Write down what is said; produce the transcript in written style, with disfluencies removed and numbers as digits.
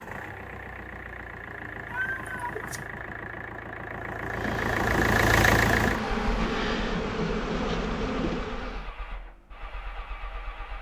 (no speech)